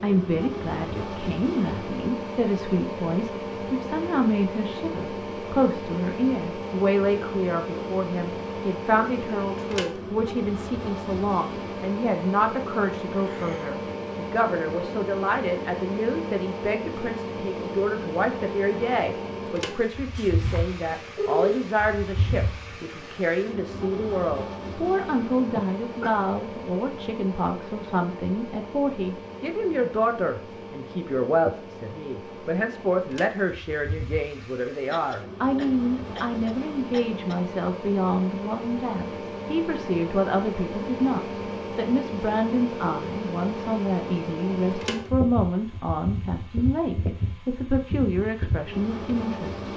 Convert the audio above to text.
"I'm very glad you came, Lappy," said a sweet voice, which somehow made her shiver, close to her ear. The way lay clear before him. He had found the eternal truth, for which he had been seeking so long, and he had not the courage to go further. The governor was so delighted at the news that he begged the Prince to take his daughter to wife that very day, but the Prince refused, saying that all he desired was a ship which would carry him to see the world. "Poor uncle died of love, or chicken pox, or something, at 40. Give him your daughter and keep your wealth," said he, "but henceforth let her share in your gains, whatever they are." "I mean I never engage myself beyond rotten taps." He perceived what other people did not, that Miss Brandon's eye, once on that evening, rested for a moment on Captain Lake with a peculiar expression of interest.